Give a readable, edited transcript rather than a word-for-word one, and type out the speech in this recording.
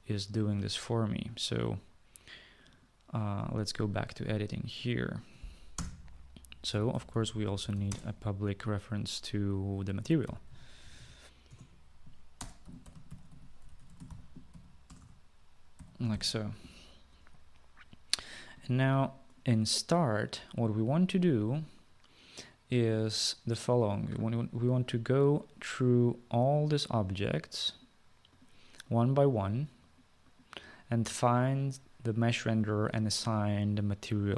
is doing this for me. So let's go back to editing here. So of course we also need a public reference to the material. Like so. And now in start, what we want to do is the following. We want to go through all these objects one by one and find the mesh renderer and assign the material